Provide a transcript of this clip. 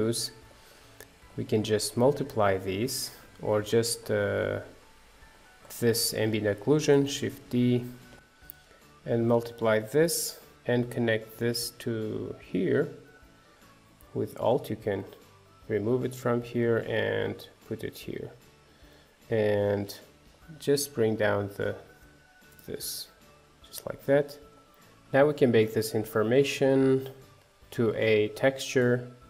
we can just multiply these, or just this ambient occlusion, Shift D, and multiply this and connect this to here. With Alt you can remove it from here and put it here, and just bring down this just like that. Now we can make this information to a texture